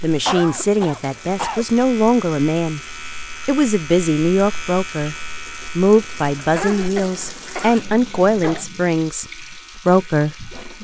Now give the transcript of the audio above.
The machine sitting at that desk was no longer a man. It was a busy New York broker, moved by buzzing wheels and uncoiling springs. Broker